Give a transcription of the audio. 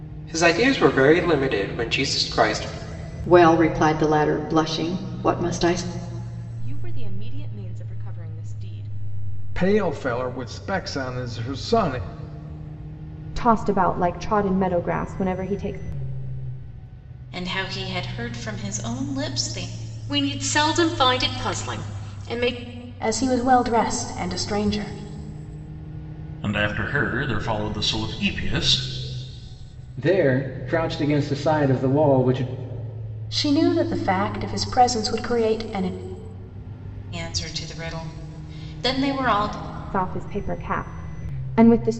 His ideas were very limited when Jesus Christ... Well, replied the latter, blushing, what must I say? You were the immediate means of recovering this deed. Pale feller with specs on is her son. Tossed about like trodden meadow grass whenever he takes... And how he had heard from his own lips the... We need seldom find it puzzling, and make... As he was well dressed and a stranger. And after her there followed the soul of Epius. There, crouched against the side of the wall which... She knew that the fact of his presence would create an... answer to the riddle. Then they were all... off his paper cap, and with this...